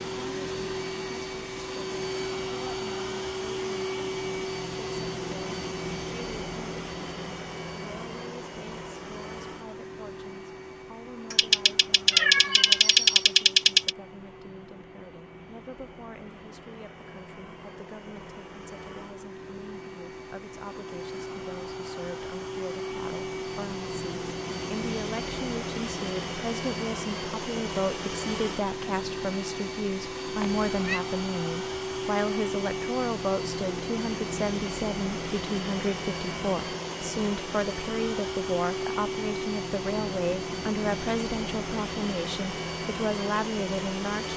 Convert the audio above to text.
Honestly, as for this topic, you know what, closing reflection takes us back really into the present. Railways, banks, wars, private fortunes, all were mobilized and ruled under whatever obligations the government deemed imperative. Never before in the history of the country had the government taken such a wise and humane view of its obligations to those who served on the field of battle or on the seas. In the election which ensued, President Wilson's popular vote exceeded that cast for Mr. Hughes by more than 500,000, while his electoral vote stood 277 to 254. Assumed for the period of the war the operation of the railways under a presidential proclamation which was elaborated in March,